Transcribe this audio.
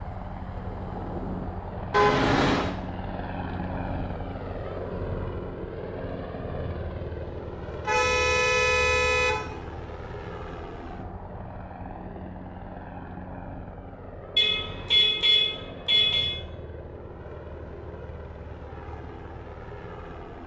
(no speech)